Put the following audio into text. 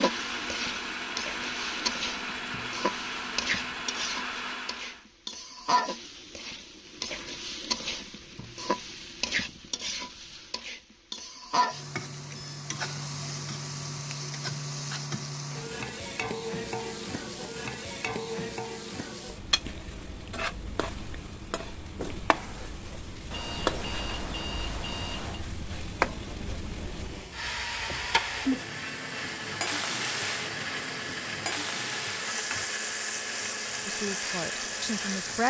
Chin from the breast.